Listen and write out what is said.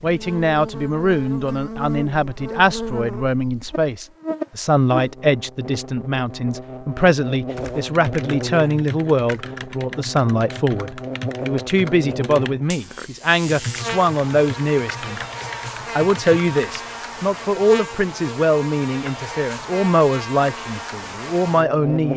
waiting now to be marooned on an uninhabited asteroid roaming in space. The sunlight edged the distant mountains, and presently this rapidly turning little world brought the sunlight forward. He was too busy to bother with me. His anger swung on those nearest him. I will tell you this, not for all of Prince's well-meaning interference, or Moa's liking for you, or my own need